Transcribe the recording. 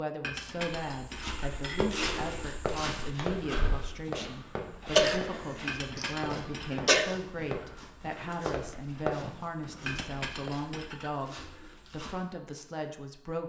The weather was so bad that the least effort caused immediate prostration, but the difficulties of the ground became so great that Hatteras and Bell harnessed themselves along with the dogs. The front of the sledge was broken